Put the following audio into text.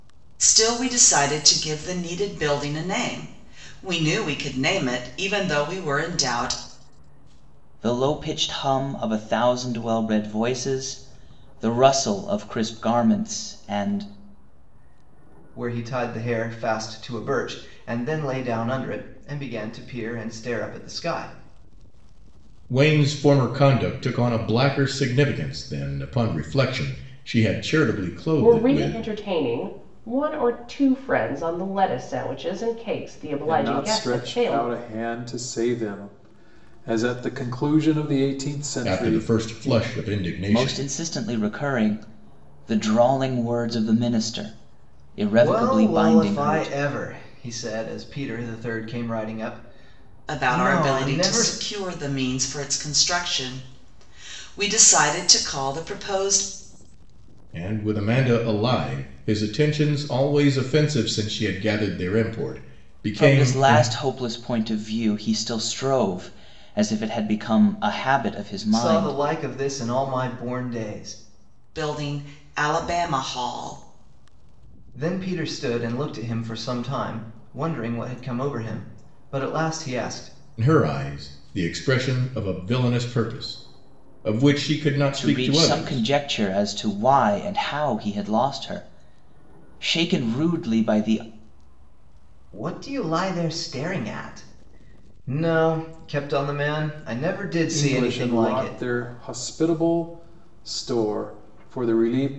Still, we decided to give the needed building a name. We knew we could name it, even though we were in doubt. The low-pitched hum of 1,000 well-bred voices, the rustle of crisp garments, and where he tied the hair fast to a birch, and then lay down under it, and began to peer and stare up at the sky. Wayne's former conduct took on a blacker significance than, upon reflection, she had charitably clothed it with. We're really entertaining 1 or 2 friends on the lettuce sandwiches and cakes the obliging guests had failed. And not stretch out a hand to save them, as at the conclusion of the 18th century, after the first flush of indignation, most insistently recurring, the drawling words of the minister, irrevocably binding her. Well, if I ever, he said, as Peter III came riding up, about our ability to secure the means for its construction. We decided to call the proposed... And with Amanda alive, his attentions, always offensive since she had gathered their import, became... From his last hopeless point of view, he still strove, as if it had become a habit of his mind. Saw the like of this in all my born days. Building Alabama Hall. Then Peter stood and looked at him for some time, wondering what had come over him. But at last he asked, in her eyes, the expression of a villainous purpose, of which she could not speak to others. To reach some conjecture as to why and how he had lost her. Shaken rudely by the... What do you lie there staring at? No, kept on the man. I never did see anything like it. Their hospitable store for the relief